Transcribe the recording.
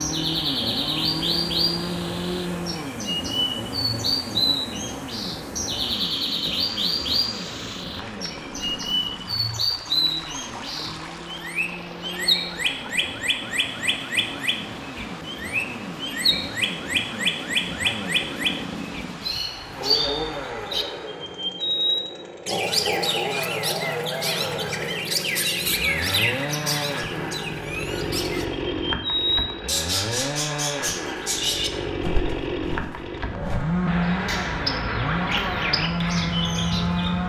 (no speech)